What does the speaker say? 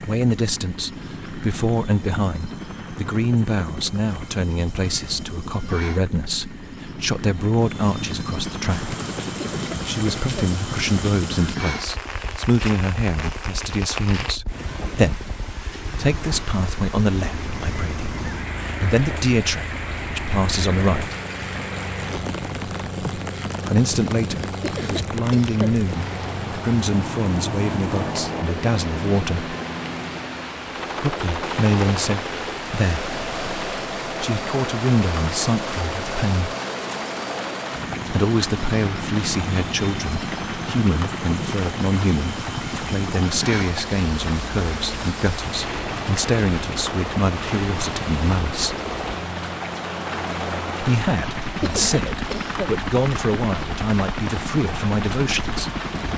Way in the distance, before and behind, the green boughs, now turning in places to a coppery redness, shot their broad arches across the track. She was patting her cushioned robes into place, smoothing her hair with fastidious fingers. "Then, take this pathway on the left, I pray thee, and then the deer trail, which passes on the right." An instant later it was blinding noon, with crimson fronds waving above us and a dazzle of water. Quickly Mei Ling said, "There." She had caught a window on the sideboard with pain. And always the pale, fleecy-haired children, human in the fur of non-human, played their mysterious games on the curbs and gutters, and staring at us with neither curiosity nor malice. He'd said, but gone for a while that I might be the freer for my devotions.